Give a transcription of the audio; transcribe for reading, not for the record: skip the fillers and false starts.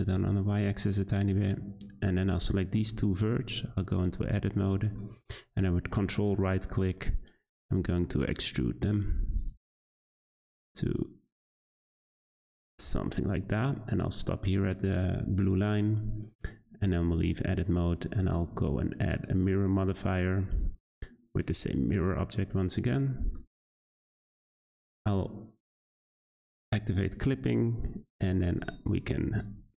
Then on the y-axis a tiny bit, and then I'll select these two verts. I'll go into edit mode, and then with control right click, I'm going to extrude them to something like that, and I'll stop here at the blue line, and then we'll leave edit mode, and I'll go and add a mirror modifier with the same mirror object once again. I'll activate clipping, and then we can